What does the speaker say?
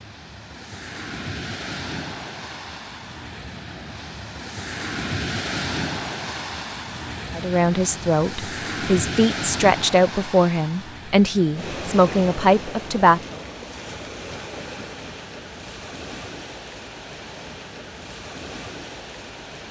Around his throat, his feet stretched out before him, and he, smoking a pipe of tobacco.